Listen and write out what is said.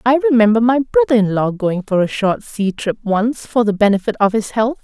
I remember my brother-in-law going for a short sea trip once for the benefit of his health.